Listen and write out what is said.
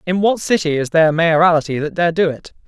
In what city is there a mayoralty that dare do it?